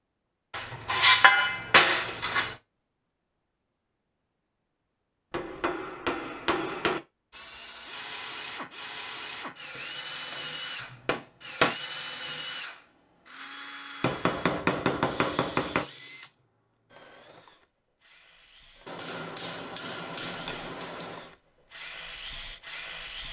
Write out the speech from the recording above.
(no speech)